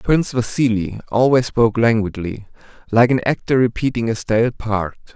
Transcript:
Prince Vasily always spoke languidly, like an actor repeating a stale part.